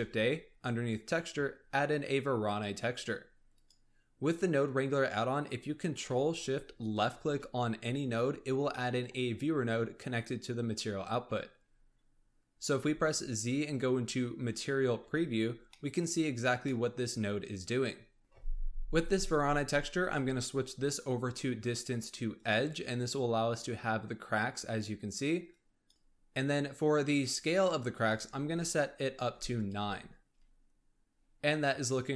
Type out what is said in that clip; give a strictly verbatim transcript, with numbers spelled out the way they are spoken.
Shift A, underneath texture, add in a Varane texture. With the Node Wrangler add-on, if you Control Shift left click on any node, it will add in a viewer node connected to the material output. So if we press Z and go into Material Preview, we can see exactly what this node is doing. With this Varane texture, I'm going to switch this over to Distance to Edge, and this will allow us to have the cracks as you can see. And then for the scale of the cracks, I'm going to set it up to nine. And that is looking